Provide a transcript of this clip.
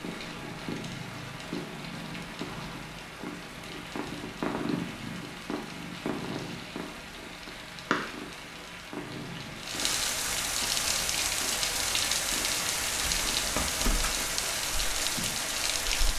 (no speech)